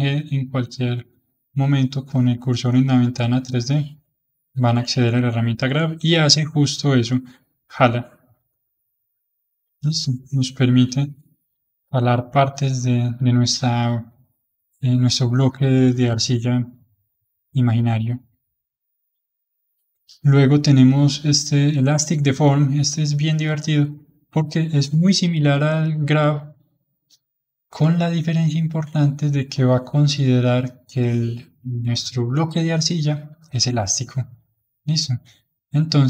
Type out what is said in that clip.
en cualquier momento con el cursor en la ventana 3D van a acceder a la herramienta Grab y hace justo eso, jala. ¿Listo? Nos permite jalar partes de nuestro bloque de arcilla imaginario. Luego tenemos este Elastic Deform. Este es bien divertido porque es muy similar al Grab, con la diferencia importante de que va a considerar que nuestro bloque de arcilla es elástico. ¿Listo? Entonces